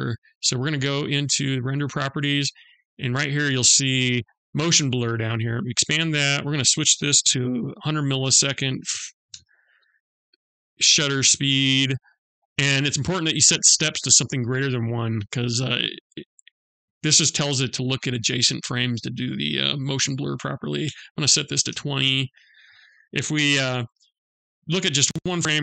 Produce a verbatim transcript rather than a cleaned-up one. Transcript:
So we're going to go into render properties, and right here you'll see motion blur down here. Expand that. We're going to switch this to one hundred millisecond shutter speed, and it's important that you set steps to something greater than one, because uh, this just tells it to look at adjacent frames to do the uh, motion blur properly. I'm going to set this to twenty. If we uh, look at just one frame,